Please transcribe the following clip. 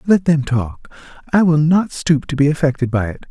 Let them talk. I will not stoop to be affected by it.